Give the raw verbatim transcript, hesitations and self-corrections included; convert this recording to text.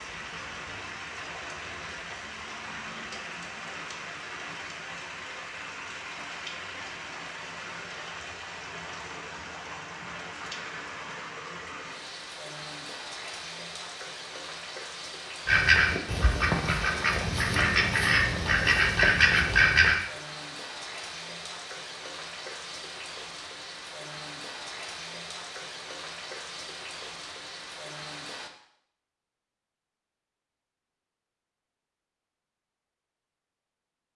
(no speech)